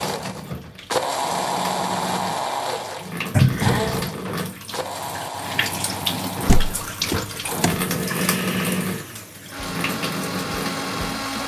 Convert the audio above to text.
(no speech)